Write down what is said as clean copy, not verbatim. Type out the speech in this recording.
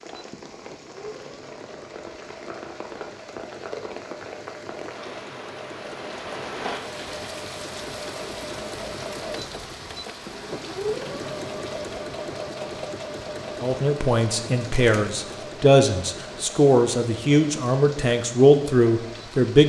Alternate points in pairs. Dozens, scores of the huge armored tanks rolled through, their big